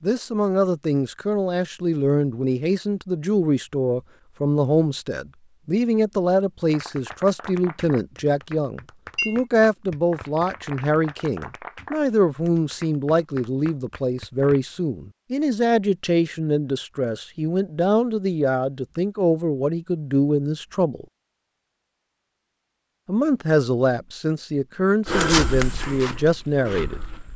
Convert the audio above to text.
This, among other things, Colonel Ashley learned when he hastened to the jewelry store from the homestead, leaving at the latter place his trusty lieutenant, Jack Young, to look after both Lotch and Harry King, neither of whom seemed likely to leave the place very soon. In his agitation and distress he went down to the yard to think over what he could do in this trouble. A month has elapsed since the occurrence of the events we have just narrated.